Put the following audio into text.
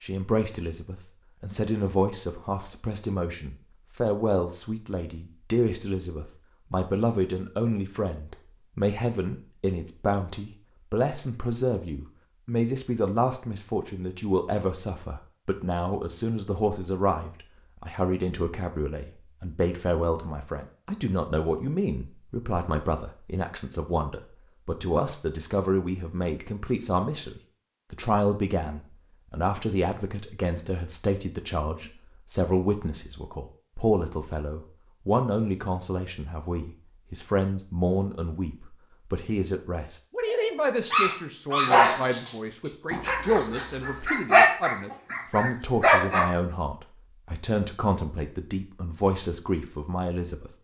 She embraced Elizabeth, and said in a voice of half suppressed emotion, "Farewell, sweet lady, dearest Elizabeth, my beloved and only friend! May Heaven, in its bounty, bless and preserve you! May this be the last misfortune that you will ever suffer!" But now, as soon as the horses arrived, I hurried into a cabriolet, and bade farewell to my friend. "I do not know what you mean," replied my brother, in accents of wonder; "but to us the discovery we have made completes our misery." The trial began, and after the advocate against her had stated the charge, several witnesses were called. Poor little fellow! One only consolation have we: his friends mourn and weep, but he is at rest. "What do you mean by this, Mr. Sawyer?" replied the voice, with great shrillness and rapidity of utterance. From the tortures of my own heart, I turned to contemplate the deep and voiceless grief of my Elizabeth.